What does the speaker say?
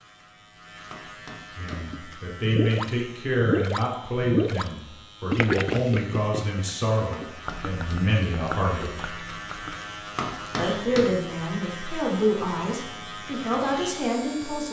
and that they may take care and not play with him, for he will only cause them sorrow and many a heartache." But here the man with pale blue eyes, who held out his hand impulsively,